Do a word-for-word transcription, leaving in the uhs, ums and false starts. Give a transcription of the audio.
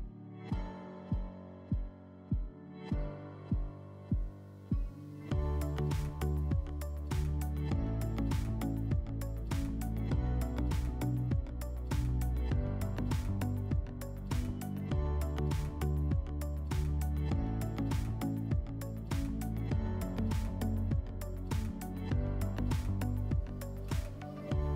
(no speech)